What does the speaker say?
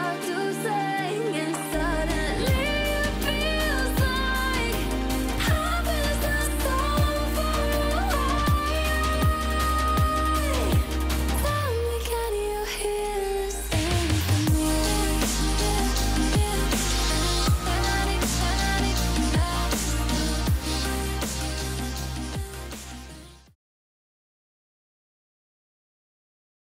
(no speech)